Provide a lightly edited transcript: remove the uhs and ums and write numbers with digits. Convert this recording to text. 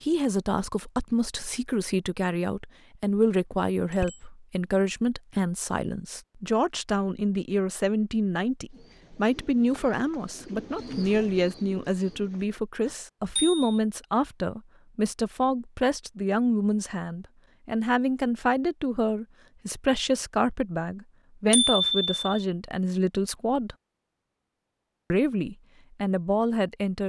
He has a task of utmost secrecy to carry out and will require your help, encouragement, and silence. Georgetown in the year 1790 might be new for Amos, but not nearly as new as it would be for Chris. A few moments after, Mr. Fogg pressed the young woman's hand, and having confided to her his precious carpet bag, went off with the sergeant and his little squad. Bravely, and a ball had entered